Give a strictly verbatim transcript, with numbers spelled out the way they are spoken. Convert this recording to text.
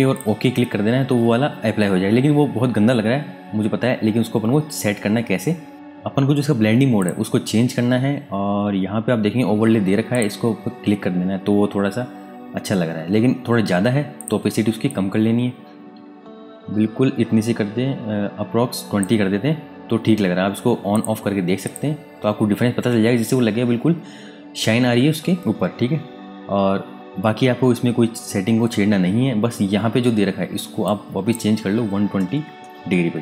और okay click कर देना है तो वो वाला अप्लाई हो जाए। लेकिन वो बहुत गंदा लग रहा है मुझे पता है, लेकिन उसको अपन को सेट करना है कैसे। अपन को जो इसका ब्लेंडिंग मोड है उसको चेंज करना है और यहाँ पे आप देखेंगे ओवरले दे रखा है, इसको क्लिक कर देना है तो वो थोड़ा सा अच्छा लग रहा है। लेकिन थोड़ा ज़्यादा है तो ओपेसिटी उसकी कम कर लेनी है, बिल्कुल इतनी सी कर दें, अप्रॉक्स ट्वेंटी कर देते हैं तो ठीक लग रहा है। आप इसको ऑन ऑफ करके देख सकते हैं तो आपको डिफरेंस पता चल जाएगा, जिससे वो लगे बिल्कुल शाइन आ रही है उसके ऊपर, ठीक है। और बाकी आपको इसमें कोई सेटिंग को छेड़ना नहीं है, बस यहाँ पे जो दे रखा है इसको आप वापस चेंज कर लो वन ट्वेंटी डिग्री पे।